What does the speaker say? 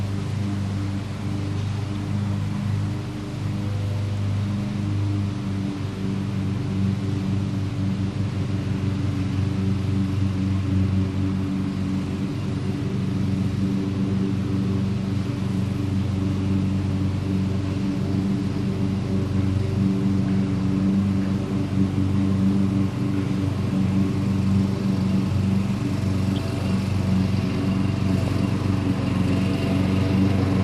(no speech)